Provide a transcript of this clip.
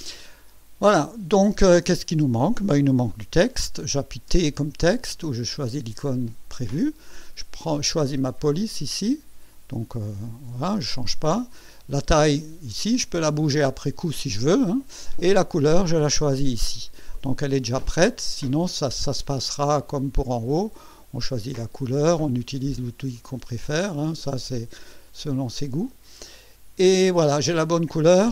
Voilà, donc qu'est-ce qui nous manque? Il nous manque du texte. J'appuie T comme texte, où je choisis l'icône prévue. Je choisis ma police ici. Donc voilà, je ne change pas. La taille ici, je peux la bouger après coup si je veux. Hein. Et la couleur, je la choisis ici. Donc elle est déjà prête, sinon ça se passera comme pour en haut. On choisit la couleur, on utilise l'outil qu'on préfère. Hein. Ça c'est selon ses goûts. Et voilà, j'ai la bonne couleur.